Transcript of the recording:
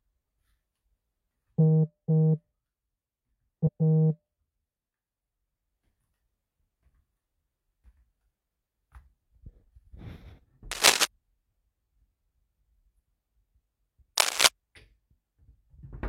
(no speech)